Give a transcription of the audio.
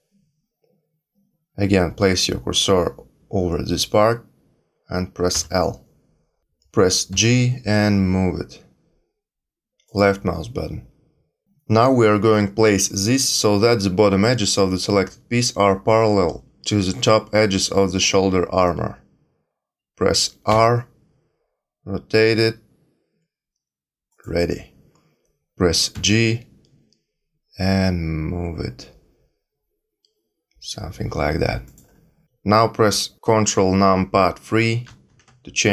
Again, place your cursor over this part and press L. Press G and move it. Left mouse button. Now we are going to place this so that the bottom edges of the selected piece are parallel to the top edges of the shoulder armor. Press R, rotate it, ready. Press G and move it. Something like that. Now press Ctrl numpad 3 to change